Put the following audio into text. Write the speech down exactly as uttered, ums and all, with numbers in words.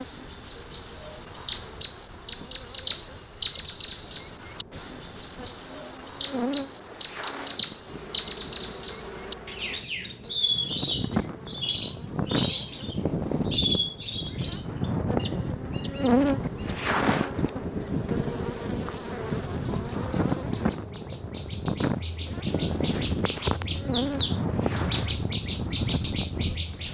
(no speech)